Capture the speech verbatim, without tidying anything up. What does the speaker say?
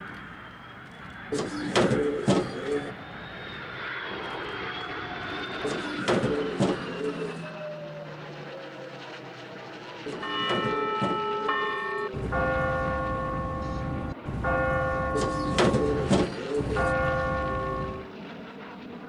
(no speech)